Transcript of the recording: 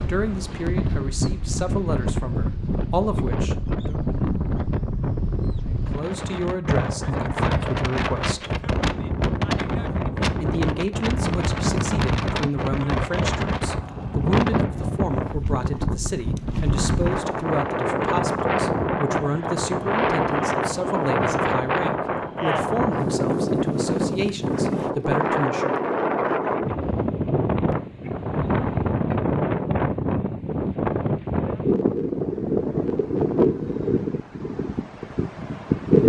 During this period, I received several letters from her, all of which enclosed to your address and confirmed with your request. In the engagements which succeeded between the Roman and French troops, the wounded of the former were brought into the city and disposed throughout the different hospitals, which were under the superintendence of several ladies of high rank, who had formed themselves into associations, the better to ensure.